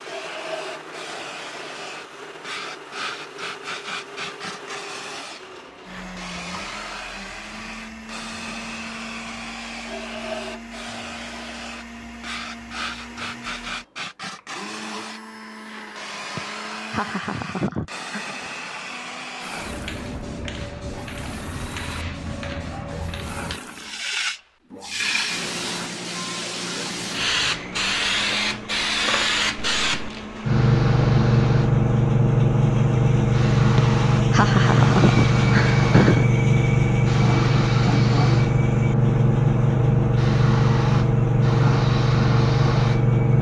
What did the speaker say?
(no speech)